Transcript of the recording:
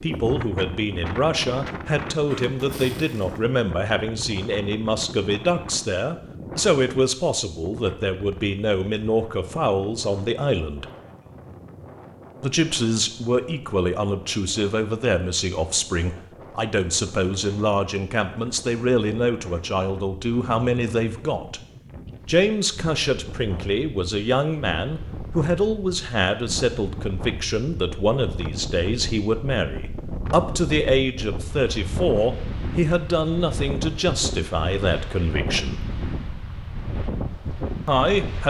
People who had been in Russia had told him that they did not remember having seen any Muscovy ducks there, so it was possible that there would be no Minorca fowls on the island. The gypsies were equally unobtrusive over their missing offspring. I don't suppose in large encampments they really know to a child or two how many they've got. James Cushat Prinkley was a young man who had always had a settled conviction that one of these days he would marry. Up to the age of 34, he had done nothing to justify that conviction. I had